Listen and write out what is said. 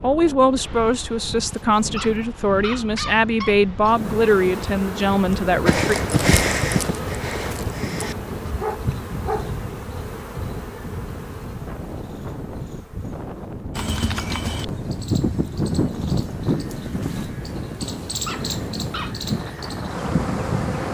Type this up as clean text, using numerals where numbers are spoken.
Always well-disposed to assist the constituted authorities, Miss Abby bade Bob Glittery attend the gentleman to that retreat.